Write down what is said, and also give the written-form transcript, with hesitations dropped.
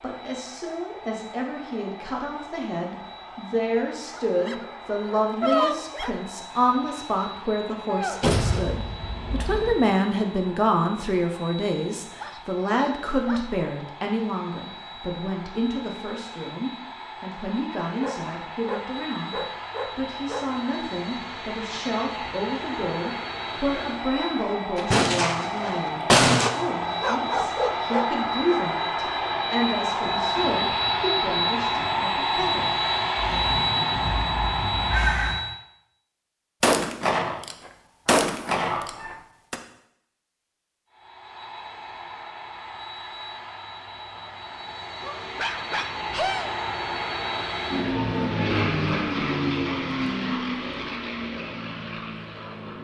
But as soon as ever he had cut off the head, there stood the loveliest prince on the spot where the horse had stood. But when the man had been gone 3 or 4 days, the lad couldn't bear it any longer, but went into the first room, and when he got inside, he looked around. But he saw nothing but a shelf over the door where a bramble bush lay. Oh, yes, he could do that. And as for the sword, he brandished it like a feather.